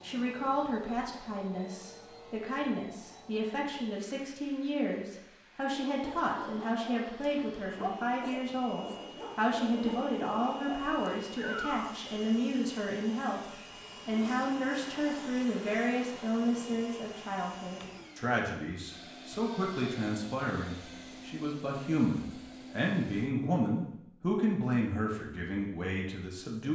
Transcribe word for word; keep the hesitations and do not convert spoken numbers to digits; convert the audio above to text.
She recalled her past kindness, the kindness, the affection of sixteen years, how she had taught and how she had played with her from five years old, how she had devoted all her powers to attach and amuse her in health, and how nursed her through the various illnesses of childhood. Tragedies so quickly transpiring, she was but human, and being woman, who can blame her for giving way to the subdued